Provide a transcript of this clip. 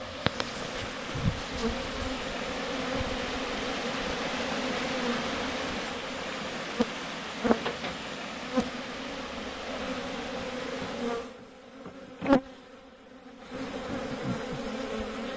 Oui,